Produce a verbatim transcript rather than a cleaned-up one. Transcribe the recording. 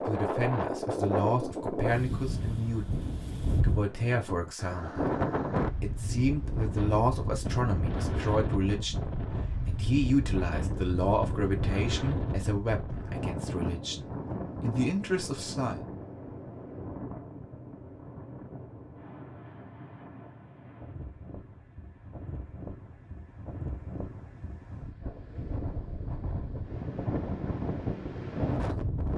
to the defenders of the laws of Copernicus and Newton. To Voltaire, for example, it seemed that the laws of astronomy destroyed religion, and he utilized the law of gravitation as a weapon against religion. In the interest of science,